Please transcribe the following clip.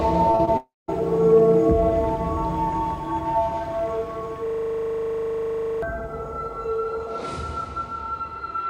(no speech)